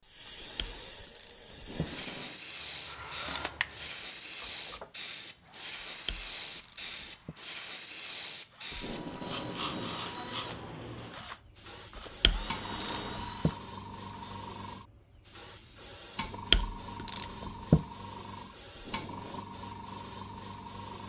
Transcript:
(no speech)